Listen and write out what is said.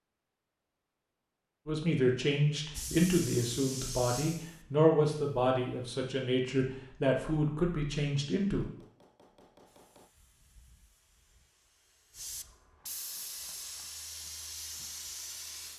Was neither changed into the assumed body, nor was the body of such a nature that food could be changed into.